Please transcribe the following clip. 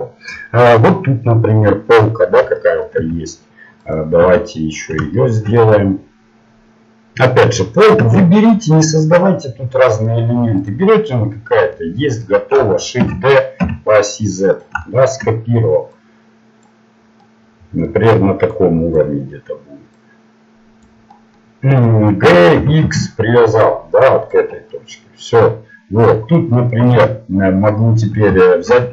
Вот тут, например, полка, да, какая-то есть. Давайте еще ее сделаем. Опять же, полку вы берите, не создавайте тут разные элементы. Берете, какая-то есть, готова, Shift-D по оси Z. Да, скопировал. Например, на таком уровне где-то будет. GX привязал, да, вот к этой точке. Все. Вот. Тут, например, могу теперь взять